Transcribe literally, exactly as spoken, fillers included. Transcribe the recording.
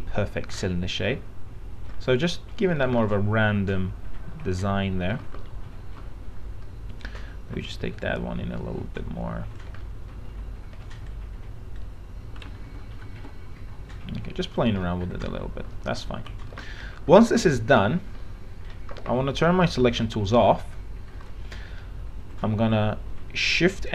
perfect cylinder shape. So just giving that more of a random design there. We just take that one in a little bit more. Okay, just playing around with it a little bit. That's fine. Once this is done, I want to turn my selection tools off. I'm gonna shift